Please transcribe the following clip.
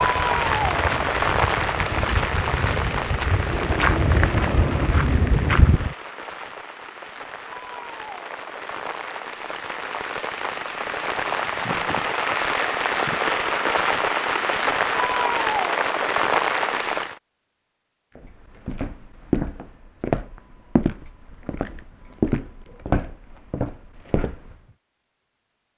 (no speech)